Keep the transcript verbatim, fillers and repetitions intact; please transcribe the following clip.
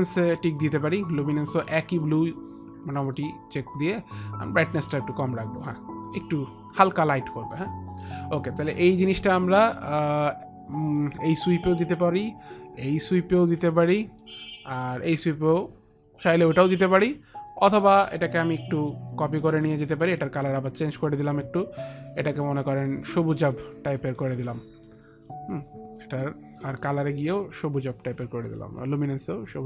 Tick দিতে পারি, লুমিনেন্সও একই ব্লু মোটামুটি চেক দিয়ে ব্রাইটনেসটা একটু কম রাখবো, হ্যাঁ একটু হালকা লাইট করবে। হ্যাঁ ওকে, তাহলে এই জিনিসটা আমরা এই সুইপেও দিতে পারি, এই সুইপেও দিতে পারি, আর এই সুইপেও চাইলে ওটাও দিতে পারি, অথবা এটাকে আমি একটু কপি করে নিয়ে যেতে পারি, এটার কালার আবার চেঞ্জ করে দিলাম একটু, এটাকে মনে করেন সবুজাব টাইপের করে দিলাম, হুম এটার আর কালারে গিয়েও সবুজাব টাইপের করে দিলাম, লুমিনেন্সেও সবুজ